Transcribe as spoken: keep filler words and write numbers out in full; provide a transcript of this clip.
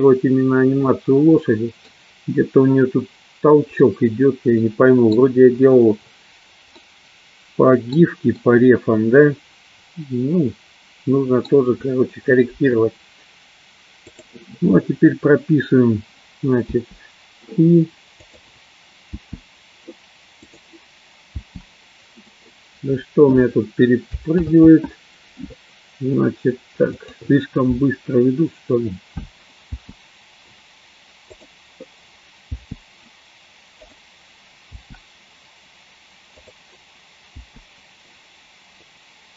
Вот именно анимацию лошади. Где-то у нее тут толчок идет, я не пойму. Вроде я делал по гифке, по рефам, да? Ну, нужно тоже, короче, корректировать. Ну, а теперь прописываем, значит, и да что у меня тут перепрыгивает? Значит, так, слишком быстро веду, что ли?